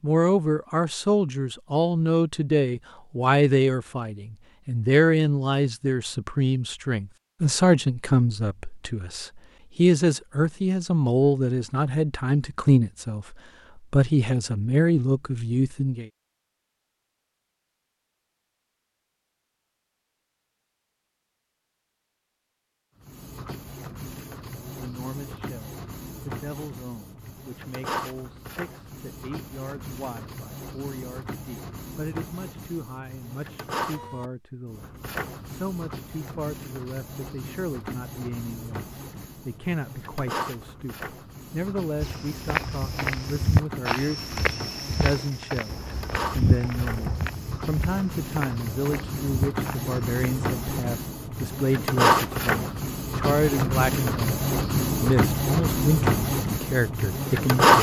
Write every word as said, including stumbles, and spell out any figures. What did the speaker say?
Moreover, our soldiers all know today why they are fighting, and therein lies their supreme strength. The sergeant comes up to us. He is as earthy as a mole that has not had time to clean itself, but he has a merry look of youth and gaiety. Enormous shell, the devil's own, which make holes six to eight yards wide by four yards deep. But it is much too high and much too far to the left. So much too far to the left that they surely cannot be aiming right. They cannot be quite so stupid. Nevertheless, we stop talking and listen with our ears to a dozen shells, and then no more. From time to time, the village through which the barbarians had passed displayed to us its bones, charred and blackened, mist, almost wintry in character, thickened.